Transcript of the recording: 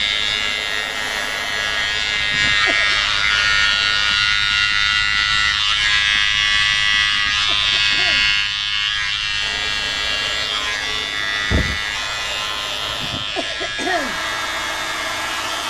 (no speech)